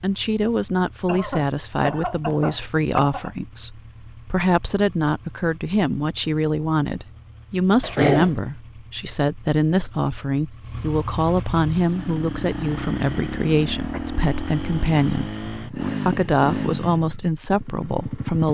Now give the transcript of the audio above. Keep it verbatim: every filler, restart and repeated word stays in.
Anchita was not fully satisfied with the boy's free offerings. Perhaps it had not occurred to him what she really wanted. "You must remember," she said, "that in this offering you will call upon him who looks at you from every creation, its pet and companion." Hakadah was almost inseparable from the